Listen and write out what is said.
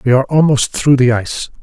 We are almost through the ice.